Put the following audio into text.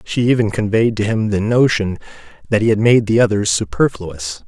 She even conveyed to him the notion that he had made the others superfluous.